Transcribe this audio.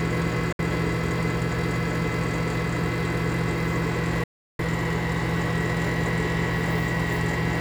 (no speech)